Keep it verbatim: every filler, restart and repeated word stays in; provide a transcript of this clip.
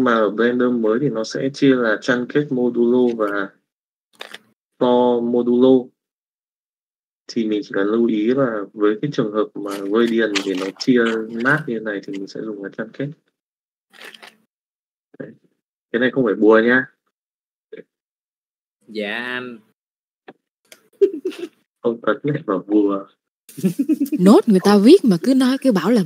Mà ở Blender mới thì nó sẽ chia là Truncate Modulo và For Modulo. Thì mình chỉ cần lưu ý là với cái trường hợp mà gradient thì nó chia map như này thì mình sẽ dùng là Truncate. Đấy. Cái này không phải bùa nha. Dạ anh. Không tấn nhảy vào bùa. Nốt người ta viết mà cứ nói cứ bảo là